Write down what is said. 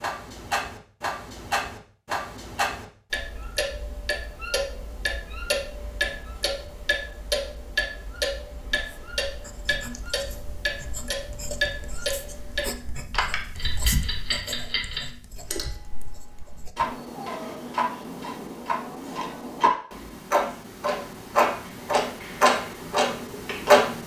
(no speech)